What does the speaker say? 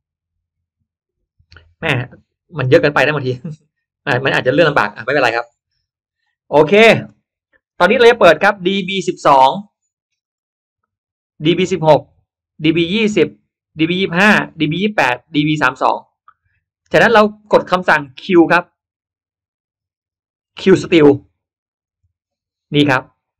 แม่มันเยอะเกินไปนะบางทีมันอาจจะเลื่อนลำบากไม่เป็นไรครับโอเคตอนนี้เราจะเปิดครับ DB12 DB16 DB20 DB25 DB28 DB32 จากนั้นเรากดคำสั่ง Q ครับ Q Steel นี่ครับ